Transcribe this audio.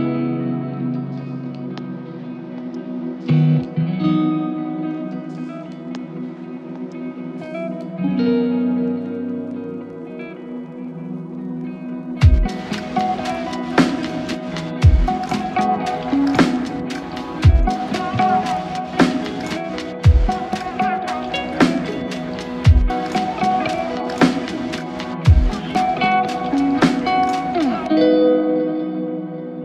(no speech)